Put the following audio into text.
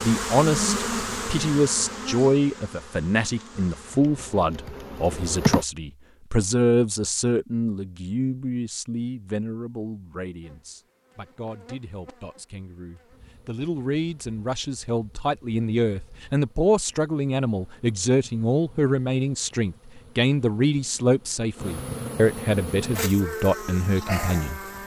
The honest, pitiless joy of a fanatic in the full flood of his atrocity preserves a certain lugubriously venerable radiance. But God did help Dot's kangaroo. The little reeds and rushes held tightly in the earth, and the poor struggling animal, exerting all her remaining strength, gained the reedy slope safely, where it had a better view of Dot and her companion.